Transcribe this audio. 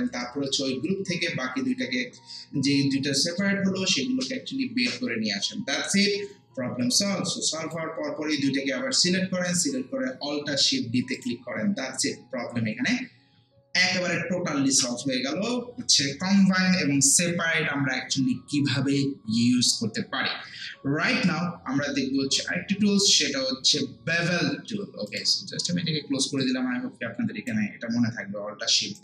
তারপরে হচ্ছে ওই গ্রুপ থেকে বাকি দুইটাকে যে দুইটা সেপারেট হলো সেগুলোকে অ্যাকচুয়ালি বের করে নিয়ে আসেন। That's it, problem solve. So solve হওয়ার পর এই দুইটাকে আবার সিলেক্ট করেন, সিলেক্ট করে অল্টার শিফট ডি তে ক্লিক করেন। দ্যাটস ইট, প্রবলেম এখানে একেবারে টোটালি সলভ হয়ে গেল। হচ্ছে কম্বাইন এবং সেপারেট আমরা অ্যাকচুয়ালি কিভাবে ইউজ করতে পারি। রাইট নাও আমরা দেখব হচ্ছে আরেকটি টুলস, সেটা হচ্ছে বেভেল টুল। ওকে, সো জাস্ট আমি এটাকে ক্লোজ করে দিলাম। আই হোপ আপনাদের এখানে এটা মনে থাকবে, অল্টার শিফট